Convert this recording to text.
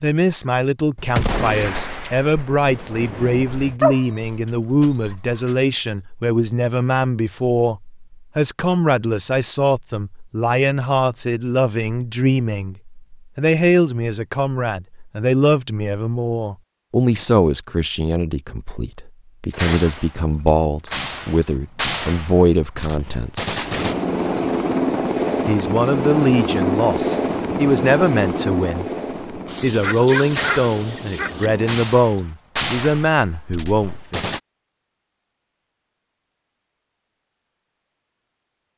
They miss my little campfires, ever brightly, bravely gleaming in the womb of desolation where was never man before. As comradeless I sought them, lion-hearted, loving, dreaming. And they hailed me as a comrade, and they loved me evermore. Only so is Christianity complete, because it has become bald, withered, and void of contents. He's one of the legion lost. He was never meant to win. He's a rolling stone, and it's bred in the bone. He's a man who won't fit.